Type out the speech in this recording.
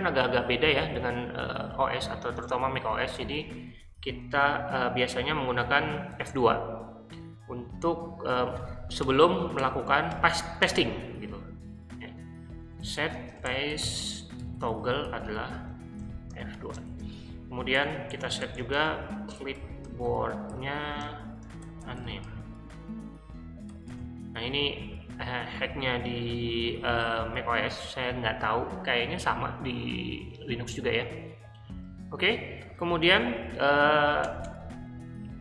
Agak-agak beda ya dengan OS atau terutama macOS. Jadi kita biasanya menggunakan F2 untuk sebelum melakukan pasting gitu. Set paste toggle adalah F2. Kemudian kita set juga clipboardnya aneh. Nah ini hacknya di macOS, saya nggak tahu, kayaknya sama di Linux juga ya. Oke, kemudian